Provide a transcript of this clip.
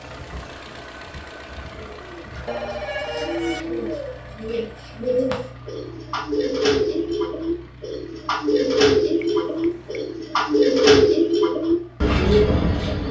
(no speech)